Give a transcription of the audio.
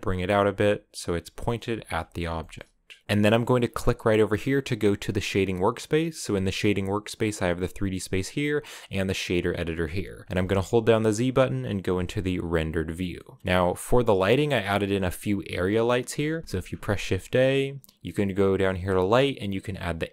bring it out a bit so it's pointed at the object. And then I'm going to click right over here to go to the shading workspace. So in the shading workspace, I have the 3D space here and the shader editor here. And I'm going to hold down the Z button and go into the rendered view. Now for the lighting, I added in a few area lights here. So if you press Shift A, you can go down here to light and you can add the